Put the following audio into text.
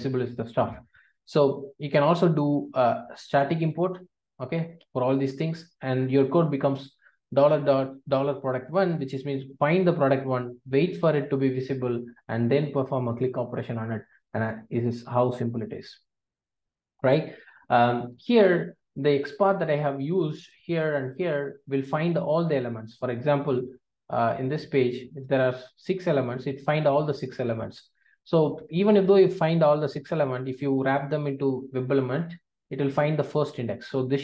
is the stuff. So you can also do a static import, okay, for all these things, and your code becomes $product1, which means find the product one, wait for it to be visible, and then perform a click operation on it. And this is how simple it is, right? Here, the XPath that I have used here and here will find all the elements. For example, in this page, if there are 6 elements, it finds all the 6 elements. So even though you find all the 6 elements, if you wrap them into web element, it will find the first index. So this